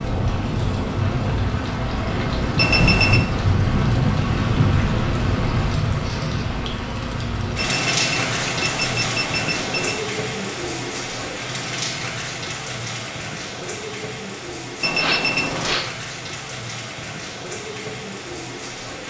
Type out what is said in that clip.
(no speech)